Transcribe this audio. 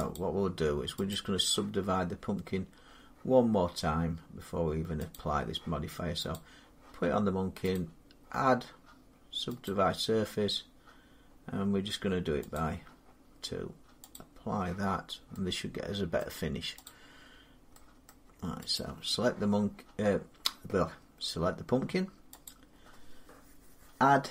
what we'll do is we're just going to subdivide the pumpkin one more time before we even apply this modifier. So put it on the monkey, add subdivide surface, and we're just going to do it by 2. Apply that, and this should get us a better finish. Alright, so select the select the pumpkin, add